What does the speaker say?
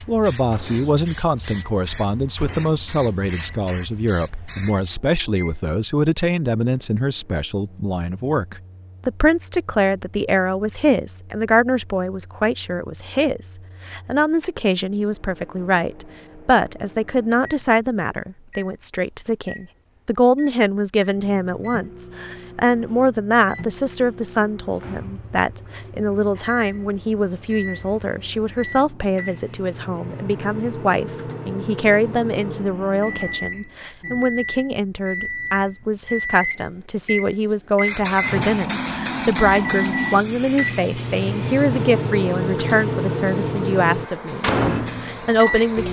Laura Bassi was in constant correspondence with the most celebrated scholars of Europe, and more especially with those who had attained eminence in her special line of work. The prince declared that the arrow was his, and the gardener's boy was quite sure it was his, and on this occasion he was perfectly right. But as they could not decide the matter, they went straight to the king. The golden hen was given to him at once, and more than that, the sister of the sun told him that in a little time, when he was a few years older, she would herself pay a visit to his home and become his wife. And he carried them into the royal kitchen, and when the king entered, as was his custom, to see what he was going to have for dinner, the bridegroom flung them in his face, saying, "Here is a gift for you in return for the services you asked of me." And opening the